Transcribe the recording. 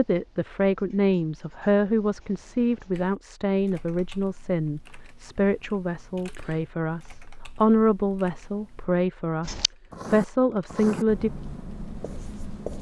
with it the fragrant names of her who was conceived without stain of original sin. Spiritual vessel, pray for us. Honourable vessel, pray for us. Vessel of singular